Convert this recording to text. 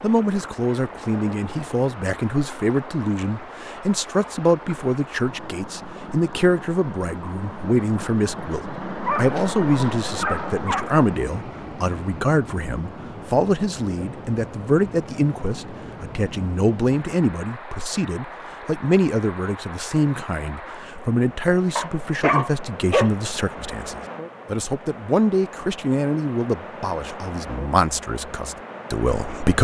The moment his clothes are clean again, he falls back into his favorite delusion and struts about before the church gates in the character of a bridegroom waiting for Miss Gwilt. I have also reason to suspect that Mr. Armadale, out of regard for him, followed his lead, and that the verdict at the inquest, attaching no blame to anybody, proceeded, like many other verdicts of the same kind, from an entirely superficial investigation of the circumstances. Let us hope that one day Christianity will abolish all these monstrous customs. It will, because